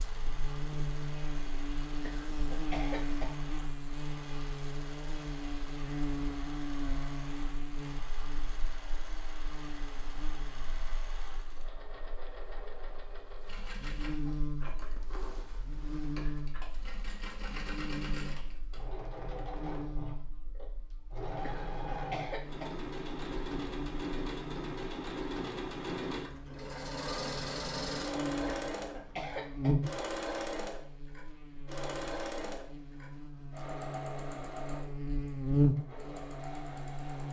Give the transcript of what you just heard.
(no speech)